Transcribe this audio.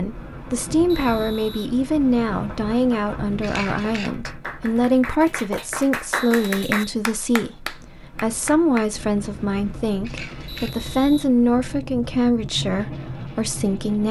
The steam power may be even now dying out under our island, and letting parts of it sink slowly into the sea. As some wise friends of mine think that the fens in Norfolk and Cambridgeshire are sinking now.